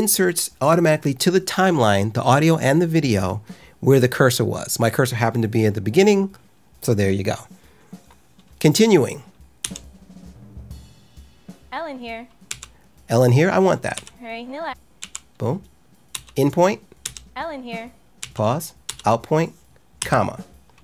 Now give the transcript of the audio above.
inserts automatically to the timeline, the audio and the video, where the cursor was. My cursor happened to be at the beginning, so there you go. Continuing. Ellen here. Ellen here, I want that. Hurry, Nila. Boom. In point. Ellen here. Pause. Out point, comma.